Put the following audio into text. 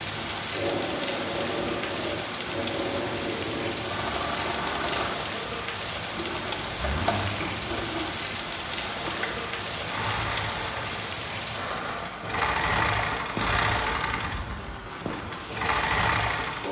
(no speech)